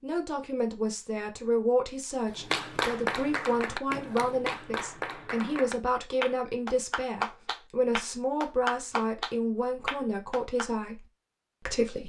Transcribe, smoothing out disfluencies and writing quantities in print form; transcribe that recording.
No document was there to reward his search, but the brief one twined round the necklace, and he was about giving up in despair when a small brass slide in one corner caught his eye. Actively,